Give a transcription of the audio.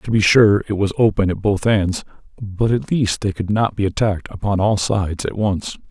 To be sure, it was open at both ends, but at least they could not be attacked upon all sides at once.